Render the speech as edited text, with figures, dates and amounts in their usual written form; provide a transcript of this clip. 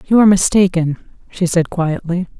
"You are mistaken," she said quietly.